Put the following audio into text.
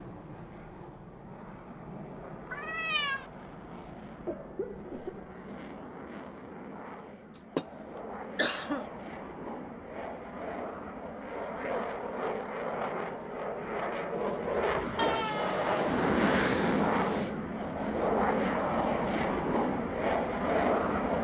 (no speech)